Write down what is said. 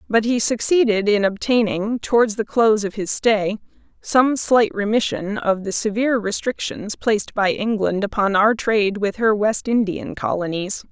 But he succeeded in obtaining, towards the close of his stay, some slight remission of the severe restrictions placed by England upon our trade with her West Indian colonies.